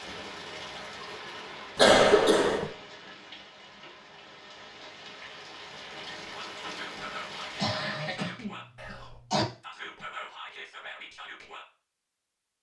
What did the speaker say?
(no speech)